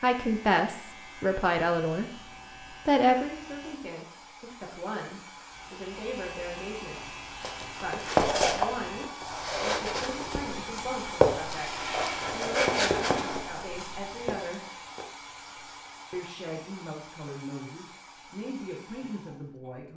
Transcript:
"I confess," replied Eleanor, "that every circumstance, except one, is in favor of their engagement. But one is the true friend who both of the subject, and outweighs every other. Their shaggy, mouse-colored noses made the acquaintance of the boy